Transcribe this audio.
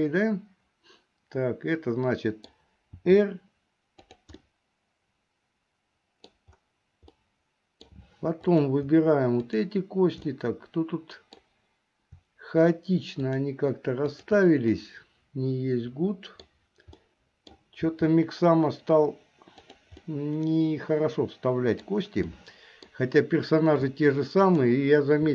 Да? Так, это значит R Потом выбираем вот эти кости. Так, кто тут хаотично они как-то расставились. Не есть good. Что-то Миксама стал нехорошо вставлять кости. Хотя персонажи те же самые. И я заметил.